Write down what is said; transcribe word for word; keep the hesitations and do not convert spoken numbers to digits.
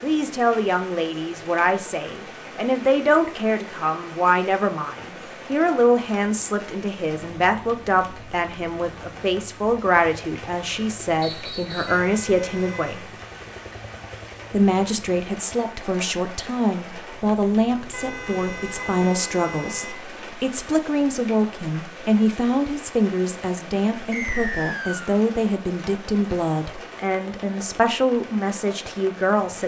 Please tell the young ladies what I say, and if they don't care to come, why, never mind." Here a little hand slipped into his, and Beth looked up at him with a face full of gratitude as she said, in her earnest yet timid way, The magistrate had slept for a short time, while the lamp set forth its final struggles. Its flickerings awoke him, and he found his fingers as damp and purple as though they had been dipped in blood. "And a special message to you girls," said